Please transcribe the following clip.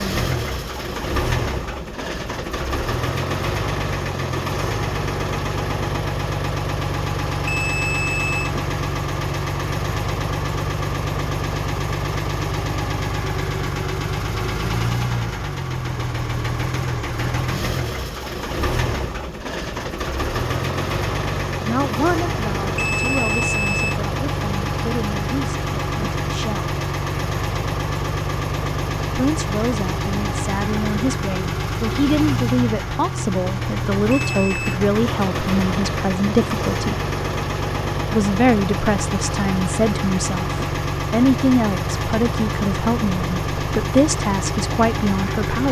Not one acknowledged the two eldest sons had brought with them, including their beast, into the shell. Prince rose up and went sadly on his way, for he didn't believe it possible that the little toad could really help him in his present difficulty. He was very depressed this time and said to himself, "If anything else Puddocky could have helped me in, but this task is quite beyond her power."